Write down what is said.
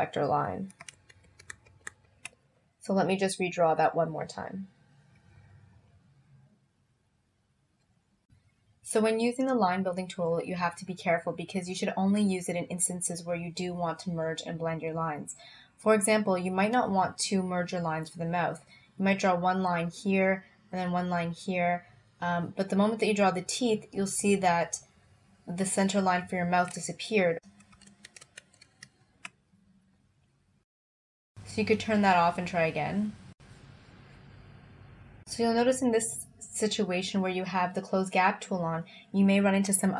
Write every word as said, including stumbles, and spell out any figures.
vector line. So let me just redraw that one more time. So when using the line building tool, you have to be careful because you should only use it in instances where you do want to merge and blend your lines. For example, you might not want to merge your lines for the mouth. You might draw one line here and then one line here, um, but the moment that you draw the teeth, you'll see that the center line for your mouth disappeared. So you could turn that off and try again. So you'll notice in this situation where you have the close gap tool on, you may run into some